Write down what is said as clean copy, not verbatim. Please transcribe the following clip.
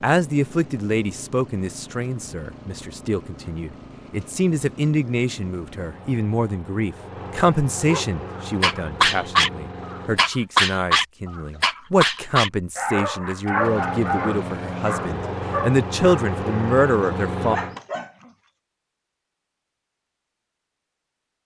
As the afflicted lady spoke in this strain, sir, Mr. Steele continued, it seemed as if indignation moved her, even more than grief. Compensation, she went on passionately, her cheeks and eyes kindling. What compensation does your world give the widow for her husband, and the children for the murderer of their father?